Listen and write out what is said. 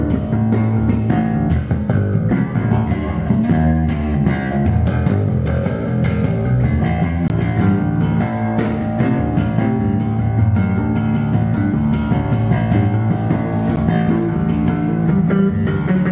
(no speech)